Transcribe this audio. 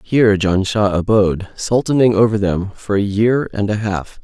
Here Janshah abode, sultaning over them for 1.5 years.